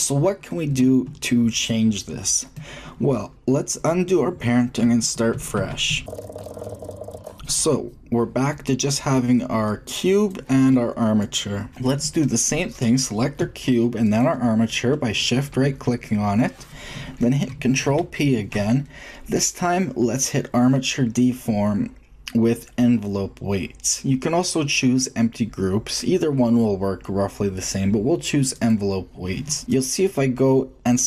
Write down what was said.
So what can we do to change this? Well, let's undo our parenting and start fresh. So we're back to just having our cube and our armature. Let's do the same thing, select our cube and then our armature by shift right clicking on it. Then hit Control P again. This time let's hit armature deform with envelope weights. You can also choose empty groups. Either one will work roughly the same, but we'll choose envelope weights. You'll see if I go and